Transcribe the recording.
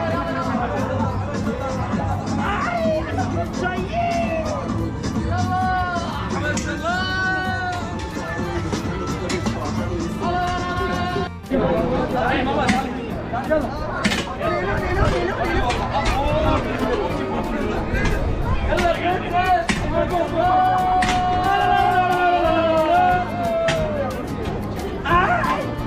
(no speech)